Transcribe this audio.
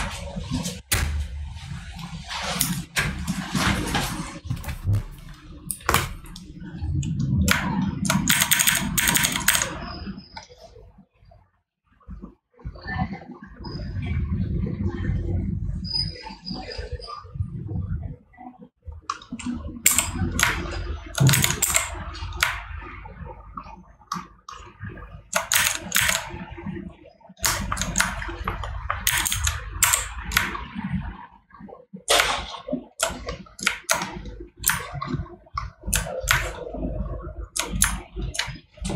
(no speech)